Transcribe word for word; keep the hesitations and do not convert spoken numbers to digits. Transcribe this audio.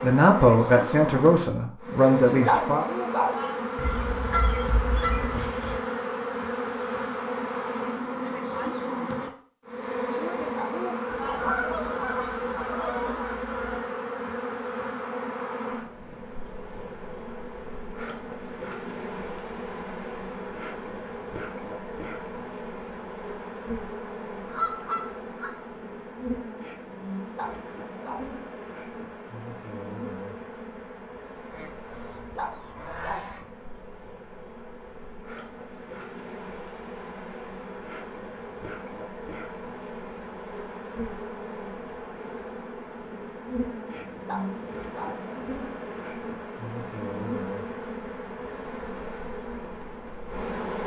The Napo at Santa Rosa runs at least five